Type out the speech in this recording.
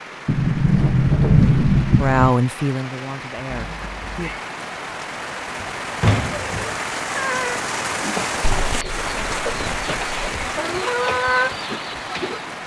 Brow and feeling the want of air.